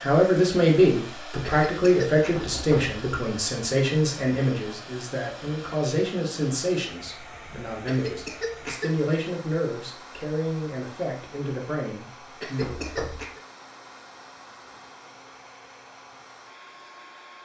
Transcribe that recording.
However this may be, the practically effective distinction between sensations and images is that in the causation of sensations, but not of images, the stimulation of nerves carrying an effect into the brain move.